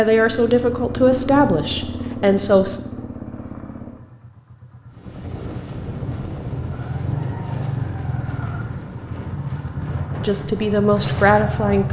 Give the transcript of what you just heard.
They are so difficult to establish, and so just to be the most gratifying